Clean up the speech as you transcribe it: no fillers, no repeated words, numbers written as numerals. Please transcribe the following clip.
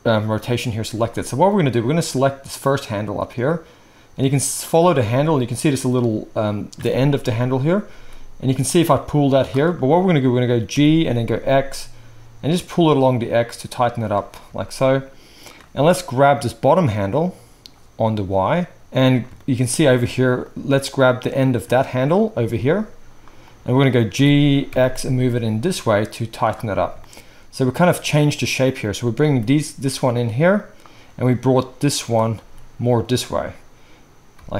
rotation here selected. So what we're going to do, we're going to select this first handle up here, and you can follow the handle, and you can see this a little, the end of the handle here, and you can see if I pull that here. But what we're going to do, we're going to go G and then go X, and just pull it along the X to tighten it up like so. And let's grab this bottom handle on the Y, and you can see over here, let's grab the end of that handle over here, and we're going to go G, X, and move it in this way to tighten it up. So we kind of changed the shape here. So we're bringing this one in here, and we brought this one more this way,